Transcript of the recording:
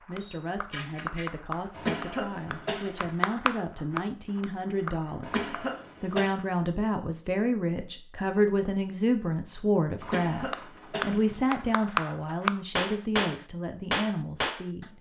Mr. Ruskin had to pay the costs of the trial, which had mounted up to $1,900. The ground round about was very rich, covered with an exuberant sward of grass, and we sat down for a while in the shade of the oaks to let the animals feed.